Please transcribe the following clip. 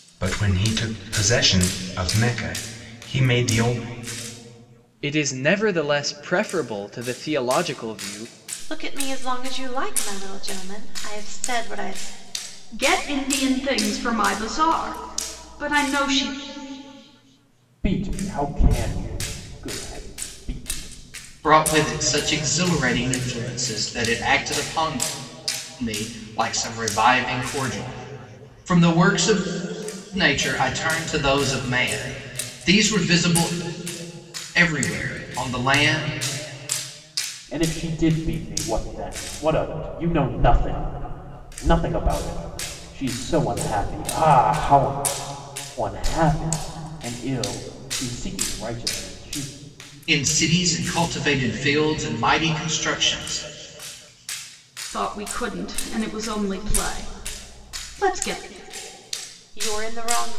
But when he took possession of Mecca, he made the old... It is nevertheless preferable to the theological view. Look at me as long as you like, my little gentleman. I have said what I have said. Get Indian things for my bazaar. But I know she... Beat me, how can you? Good heavens, beat me. Brought with it such exhilarating influences that it acted upon me like some reviving cordial. From the works of nature, I turned to those of man. These were visible everywhere, on the land. And if she did beat me, what then? What of it? You know nothing. Nothing about it. She's so unhappy. Ah, how unhappy and ill. She's seeking righteousness. In cities and cultivated fields and mighty constructions. Thought we couldn't, and it was only play. Let's get it. You're in the wrong